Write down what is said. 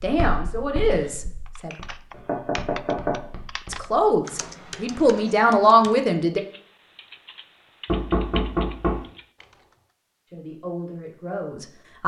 Damn, so it is, said. It's clothes. He'd pull me down along with him, did they? The older it grows.